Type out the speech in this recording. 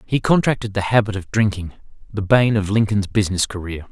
He contracted the habit of drinking, the bane of Lincoln's business career.